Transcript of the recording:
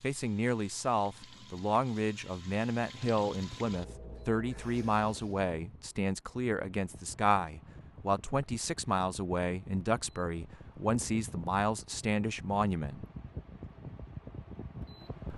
Facing nearly south, the long ridge of Manamet Hill in Plymouth, 33 miles away, stands clear against the sky, while 26 miles away in Duxbury, one sees the Miles Standish Monument.